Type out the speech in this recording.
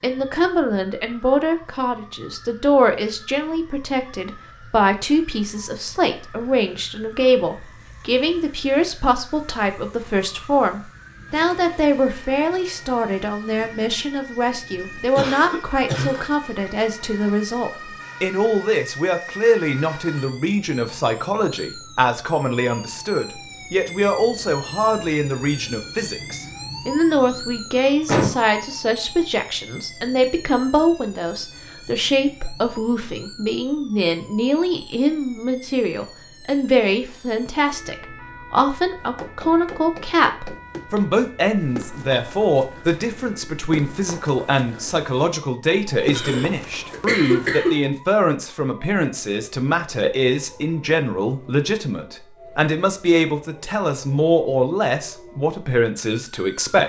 In the Cumberland and border cottages the door is generally protected by 2 pieces of slate arranged in a gable, giving the purest possible type of the first form. Now that they were fairly started on their mission of rescue, they were not quite so confident as to the result. In all this, we are clearly not in the region of psychology, as commonly understood, yet we are also hardly in the region of physics. In the north we gaze aside to such projections, and they become bow windows, the shape of roofing being then nearly immaterial and very fantastic, often a conical cap. From both ends, therefore, the difference between physical and psychological data is diminished, prove that the inference from appearances to matter is, in general, legitimate, and it must be able to tell us more or less what appearances to expect.